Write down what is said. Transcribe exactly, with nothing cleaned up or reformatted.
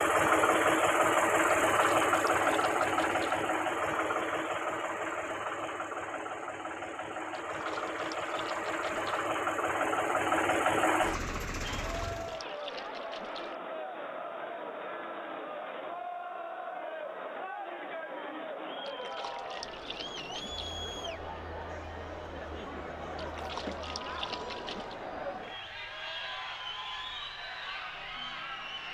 (no speech)